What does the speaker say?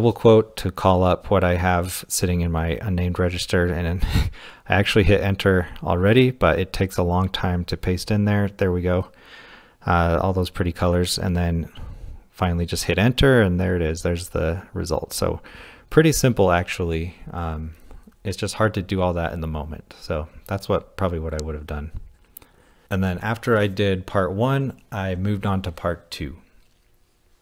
We'll quote to call up what I have sitting in my unnamed register, and I actually hit enter already, but it takes a long time to paste in there. There we go. All those pretty colors, and then finally just hit enter, and there it is. There's the result. So pretty simple, actually. It's just hard to do all that in the moment. So that's probably what I would have done. And then after I did part 1, I moved on to part 2.